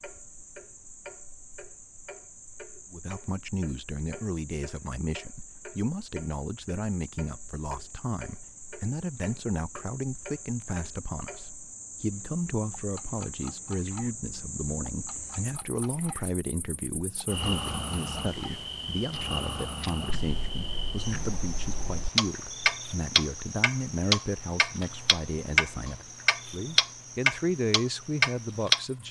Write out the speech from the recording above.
Without much news during the early days of my mission, you must acknowledge that I'm making up for lost time, and that events are now crowding thick and fast upon us. He had come to offer apologies for his rudeness of the morning, and after a long private interview with Sir Henry in his study, the upshot of that conversation was that the breach is quite healed, and that we are to dine at Merripit House next Friday as a sign-up. In 3 days we had the box of